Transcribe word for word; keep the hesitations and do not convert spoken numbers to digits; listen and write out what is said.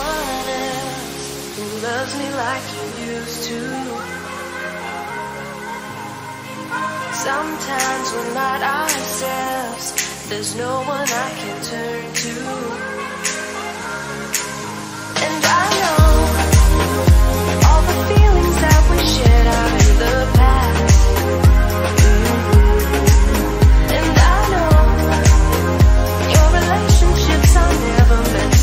Who loves me like you used to. Sometimes we're not ourselves. There's no one I can turn to. And I know all the feelings that we shared are in the past. Mm-hmm. And I know your relationships are never meant